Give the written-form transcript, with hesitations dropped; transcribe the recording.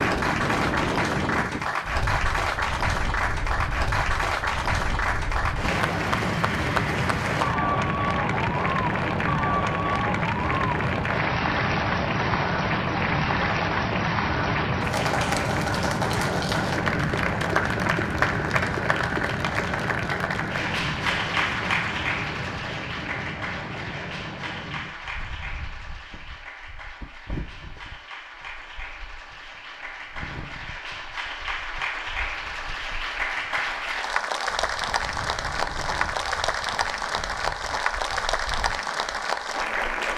(no speech)